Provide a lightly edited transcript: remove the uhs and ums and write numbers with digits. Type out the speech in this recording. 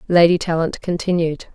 Lady Talent continued.